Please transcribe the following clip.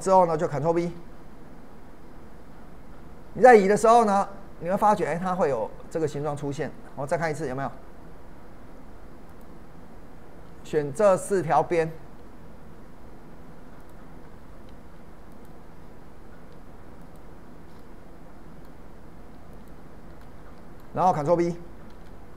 之后呢就 Ctrl V。你在移的时候呢，你会发觉，哎，它会有这个形状出现。我再看一次，有没有？选这4条边，然后 Ctrl V。